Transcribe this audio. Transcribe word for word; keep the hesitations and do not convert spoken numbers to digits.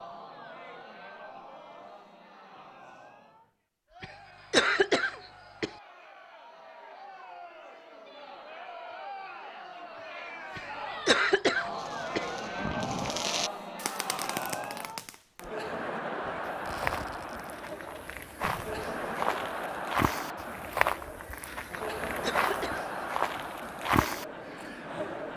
(no speech)